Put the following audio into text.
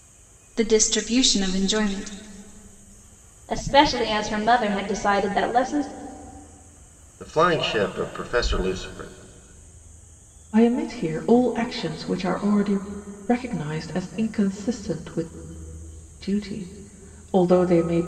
The distribution of enjoyment. Especially as her mother had decided that lessons... The flying ship of Professor Lucifer. I omit here all actions which are already recognized as inconsistent with duty, although they may